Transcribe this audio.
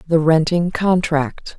The renting contract.